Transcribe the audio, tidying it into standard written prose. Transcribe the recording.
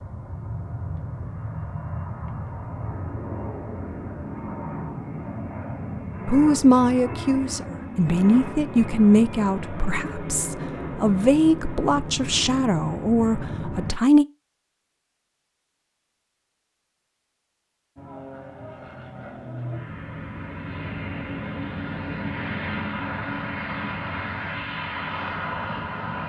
Who's my accuser? And beneath it you can make out, perhaps, a vague blotch of shadow or a tiny...